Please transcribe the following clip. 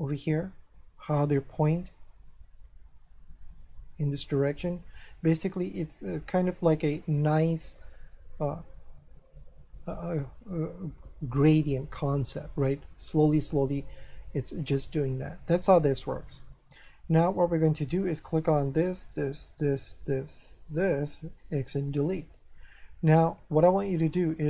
over here, how they point in this direction. Basically, it's kind of like a nice gradient concept, right? Slowly it's just doing that. That's how this works. Now what we're going to do is click on this, exit and delete. Now what I want you to do is